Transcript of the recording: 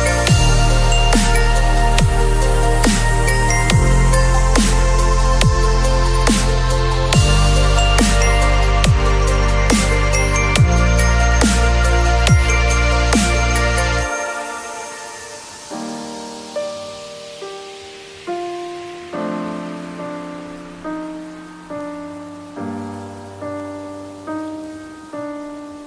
(no speech)